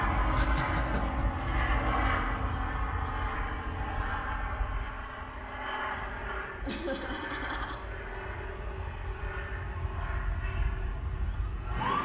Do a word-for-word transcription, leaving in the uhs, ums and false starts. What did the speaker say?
(no speech)